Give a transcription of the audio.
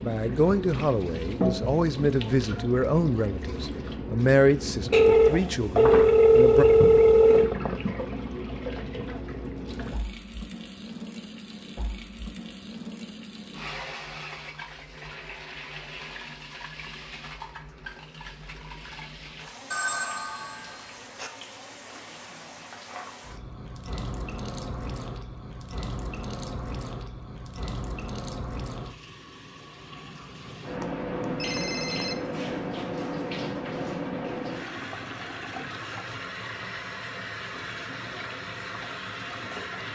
But going to Holloway has always meant a visit to her own relatives, a married sister with 3 children, and a brother.